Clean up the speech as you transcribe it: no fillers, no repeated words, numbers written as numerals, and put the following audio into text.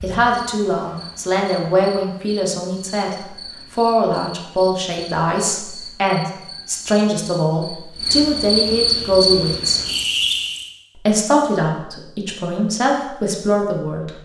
It had 2 long, slender webbing pillars on its head, 4 large ball-shaped eyes, and, strangest of all, 2 delicate gauzy wings. And started out, each for himself, to explore the world.